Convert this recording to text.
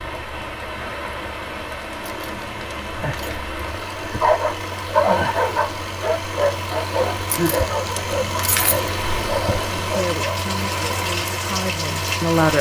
The ladder.